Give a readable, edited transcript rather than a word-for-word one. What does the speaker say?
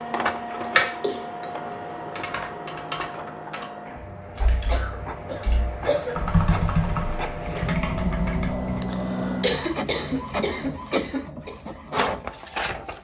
(no speech)